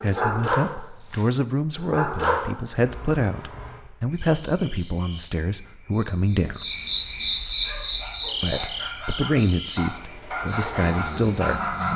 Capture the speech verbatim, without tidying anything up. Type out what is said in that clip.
As we went up, doors of rooms were open, people's heads put out, and we passed other people on the stairs who were coming down. But, but the rain had ceased, though the sky was still dark.